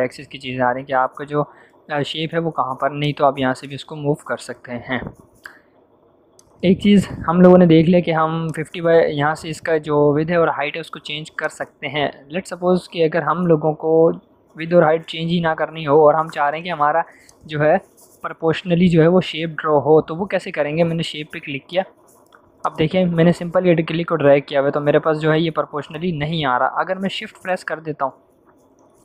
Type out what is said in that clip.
Axis की चीज़ें आ रही हैं कि आपका जो शेप है वो कहाँ पर, नहीं तो आप यहाँ से भी इसको मूव कर सकते हैं। एक चीज़ हम लोगों ने देख लिया कि हम 50 बाय यहाँ से इसका जो विड्थ है और हाइट है उसको चेंज कर सकते हैं। लेट्स सपोज़ कि अगर हम लोगों को विड्थ और हाइट चेंज ही ना करनी हो और हम चाह रहे हैं कि हमारा जो है प्रोपोर्शनली जो है वो शेप ड्रॉ हो, तो वो कैसे करेंगे। मैंने शेप पे क्लिक किया, अब देखें मैंने सिंपल ये क्लिक को ड्रैग किया हुआ, तो मेरे पास जो है ये प्रोपोर्शनली नहीं आ रहा। अगर मैं शिफ्ट प्रेस कर देता हूँ